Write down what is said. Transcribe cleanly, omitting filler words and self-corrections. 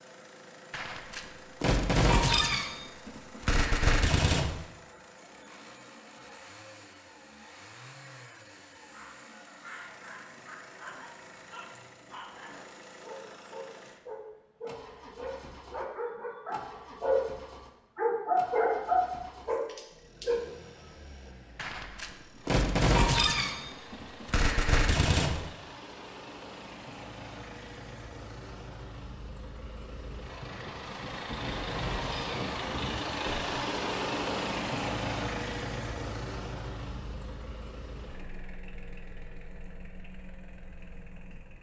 (no speech)